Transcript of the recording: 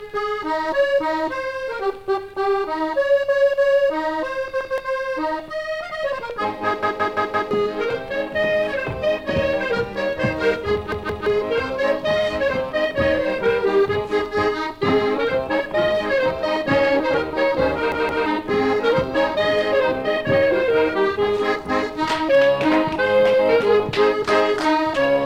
(no speech)